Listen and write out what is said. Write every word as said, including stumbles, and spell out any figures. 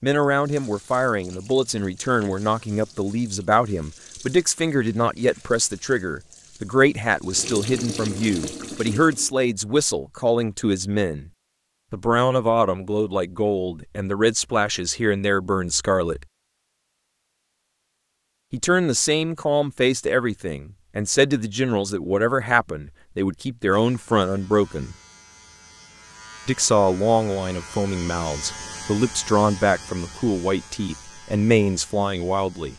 Men around him were firing, and the bullets in return were knocking up the leaves about him, but Dick's finger did not yet press the trigger. The great hat was still hidden from view, but he heard Slade's whistle calling to his men. The brown of autumn glowed like gold, and the red splashes here and there burned scarlet. He turned the same calm face to everything, and said to the generals that whatever happened, they would keep their own front unbroken. Dick saw a long line of foaming mouths, the lips drawn back from the cool white teeth, and manes flying wildly.